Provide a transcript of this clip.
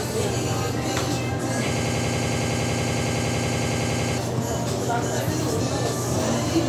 (no speech)